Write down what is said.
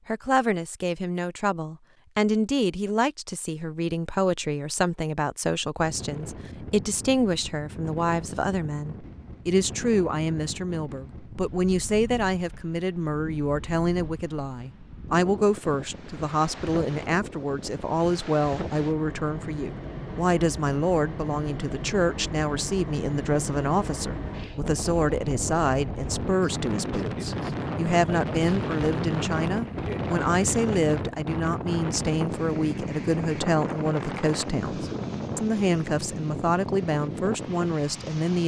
Her cleverness gave him no trouble, and indeed he liked to see her reading poetry or something about social questions. It distinguished her from the wives of other men. "It is true I am Mr. Milburgh, but when you say that I have committed murder, you are telling a wicked lie. I will go first to the hospital, and afterwards, if all is well, I will return for you. Why does my lord, belonging to the church, now receive me in the dress of an officer, with a sword at his side and spurs to his boots? You have not been or lived in China? When I say lived, I do not mean staying for a week at a good hotel in one of the coast towns." In the handcuffs and methodically bound first one wrist and then the